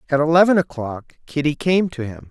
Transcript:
At 11 o'clock, Kitty came to him.